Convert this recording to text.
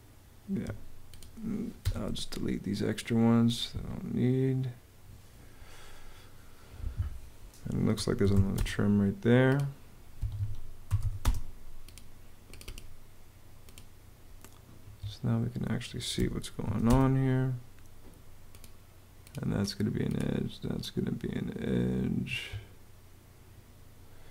Yeah, I'll just delete these extra ones that I don't need. And it looks like there's another trim right there. So now we can actually see what's going on here. And that's going to be an edge, that's going to be an edge.